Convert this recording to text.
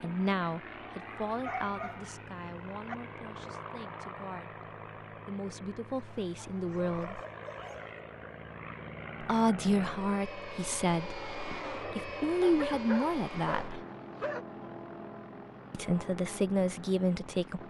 and now had fallen out of the sky one more precious thing to guard, the most beautiful face in the world. "Ah, dear heart," he said, "if only we had more like that." And so the signal is given to take a